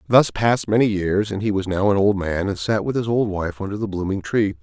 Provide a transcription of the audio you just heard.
Thus passed many years, and he was now an old man, and sat with his old wife under the blooming tree.